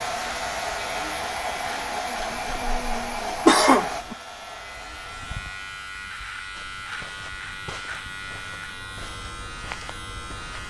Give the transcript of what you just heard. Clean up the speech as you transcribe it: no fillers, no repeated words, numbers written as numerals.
(no speech)